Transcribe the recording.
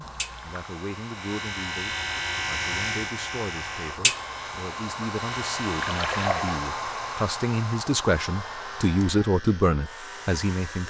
and after weighing the good and evil, I shall one day destroy this paper, or at least leave it under seal to my friend B, trusting in his discretion to use it or to burn it, as he may think